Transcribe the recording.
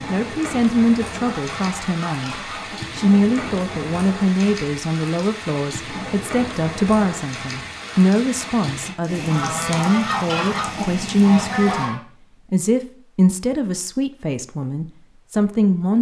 No presentiment of trouble crossed her mind. She merely thought that one of her neighbors on the lower floors had stepped up to borrow something. No response other than the same cold, questioning scrutiny, as if, instead of a sweet-faced woman, something